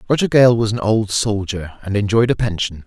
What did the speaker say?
Roger Gale was an old soldier and enjoyed a pension.